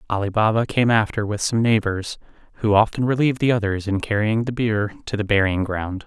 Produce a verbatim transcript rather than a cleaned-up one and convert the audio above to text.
Ali Baba came after with some neighbors, who often relieved the others in carrying the bier to the burying ground.